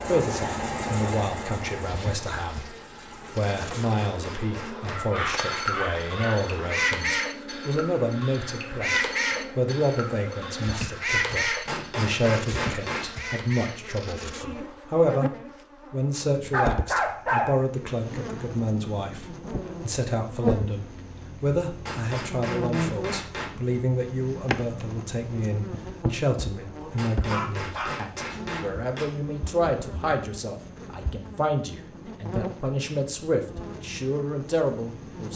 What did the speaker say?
Further on, in the wild country around Wester Ham, where miles of heath and forest stretched away in all directions, was another noted place where the robber vagrants must have picked up, and the sheriff of Kent had much trouble with them. However, when the search relaxed, I borrowed the cloak of the good man's wife, and set out for London, whither I have travelled on foot, believing that you and Bertha will take me in and shelter me in my great need. Wherever you may try to hide yourself, I can find you, and that punishment swift, sure and terrible will